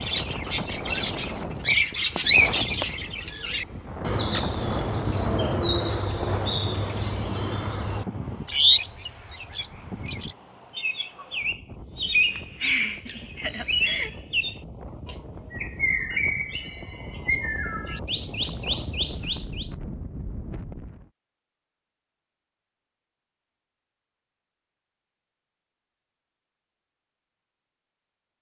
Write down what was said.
(no speech)